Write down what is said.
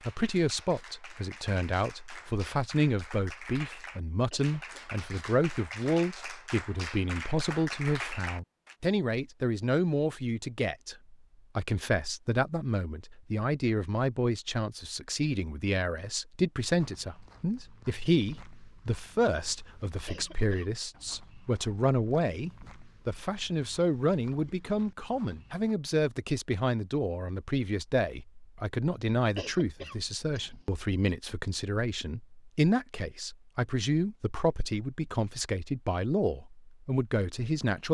A prettier spot, as it turned out, for the fattening of both beef and mutton, and for the growth of wool, it would have been impossible to have found. At any rate, there is no more for you to get. I confess that at that moment the idea of my boy's chance of succeeding with the heiress did present itself. If he, the first of the fixed periodists, were to run away, the fashion of so running would become common. Having observed the kiss behind the door on the previous day, I could not deny the truth of this assertion. Or 3 minutes for consideration. In that case, I presume the property would be confiscated by law, and would go to his natural